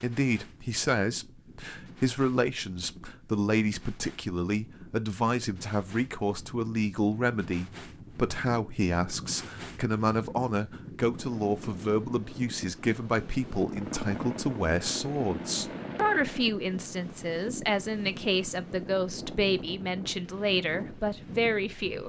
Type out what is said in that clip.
Indeed, he says, his relations, the ladies particularly, advise him to have recourse to a legal remedy. But how, he asks, can a man of honour go to law for verbal abuses given by people entitled to wear swords? There are a few instances, as in the case of the ghost baby mentioned later, but very few.